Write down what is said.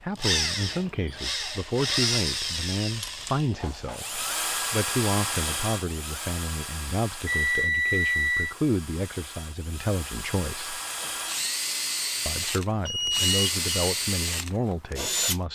Happily, in some cases, before too late, the man finds himself, but too often the poverty of the family and the obstacles to education preclude the exercise of intelligent choice. Survive, and those who develop many abnormal tastes must